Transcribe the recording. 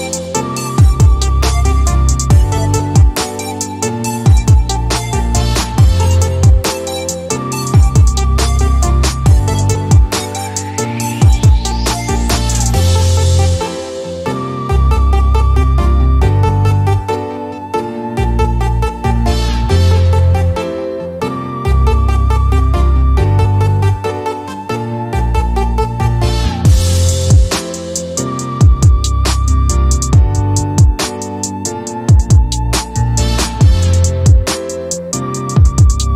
(no speech)